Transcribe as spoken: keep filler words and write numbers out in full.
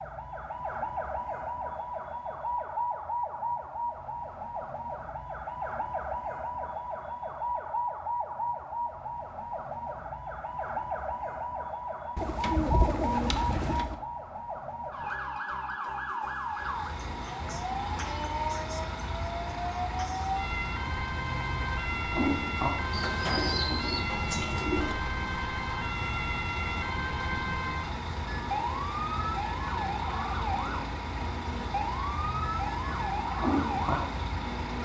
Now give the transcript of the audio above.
(no speech)